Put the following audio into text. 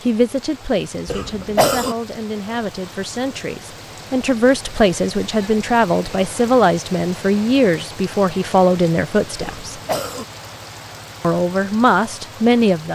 He visited places which had been settled and inhabited for centuries, and traversed places which had been traveled by civilized men for years before he followed in their footsteps. Moreover, many of them,